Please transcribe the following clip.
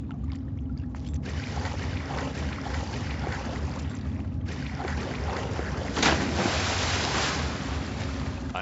(no speech)